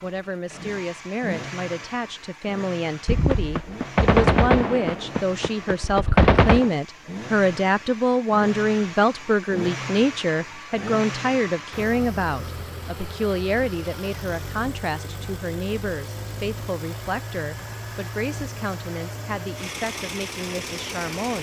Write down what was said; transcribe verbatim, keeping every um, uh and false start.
Whatever mysterious merit might attach to family antiquity, it was one which, though she herself could claim it, her adaptable, wandering Weltbürgerliche nature had grown tired of caring about, a peculiarity that made her a contrast to her neighbor's faithful reflector, but Grace's countenance had the effect of making Missus Charmont